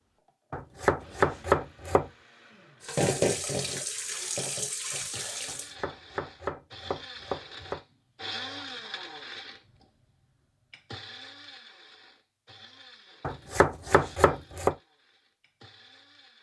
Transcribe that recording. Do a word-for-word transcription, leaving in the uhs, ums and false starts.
(no speech)